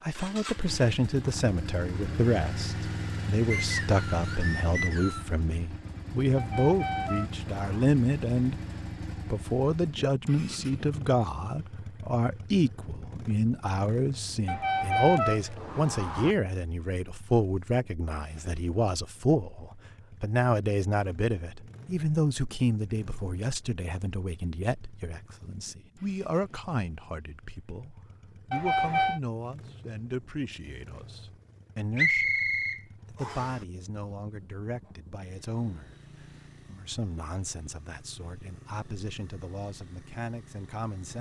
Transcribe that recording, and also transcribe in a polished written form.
I followed the procession to the cemetery with the rest. They were stuck up and held aloof from me. We have both reached our limit, and before the judgment seat of God are equal in our sin. In old days, once a year at any rate, a fool would recognize that he was a fool. But nowadays, not a bit of it. Even those who came the day before yesterday haven't awakened yet, Your Excellency. We are a kind-hearted people. You will come to know us and appreciate us. Inertia. The body is no longer directed by its owner, or some nonsense of that sort in opposition to the laws of mechanics and common sense.